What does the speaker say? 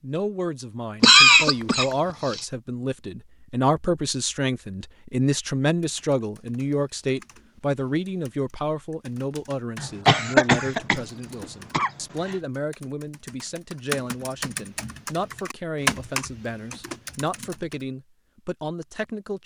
No words of mine can tell you how our hearts have been lifted and our purposes strengthened in this tremendous struggle in New York State by the reading of your powerful and noble utterances in your letter to President Wilson. Splendid American women to be sent to jail in Washington, not for carrying offensive banners, not for picketing, but on the technical